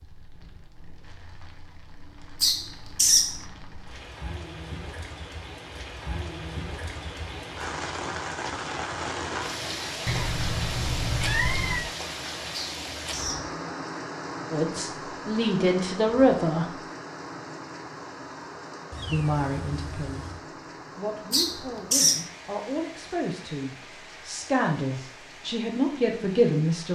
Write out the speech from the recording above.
Lead into the river. Umari interposed. What we poor women are all exposed to. Scandal. She had not yet forgiven Mr.